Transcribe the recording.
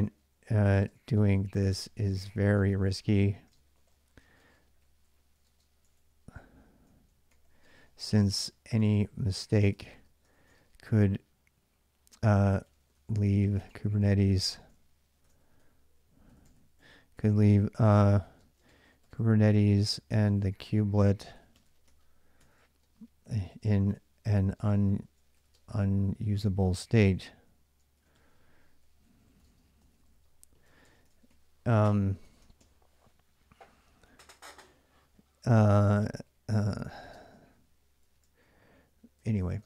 doing this is very risky, since any mistake could leave Kubernetes and the kubelet in an unusable state. Anyway,